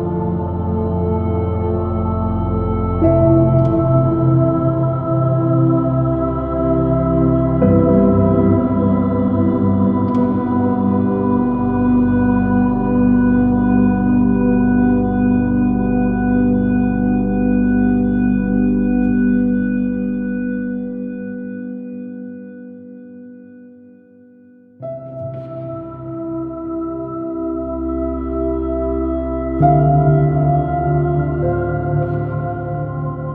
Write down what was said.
(no speech)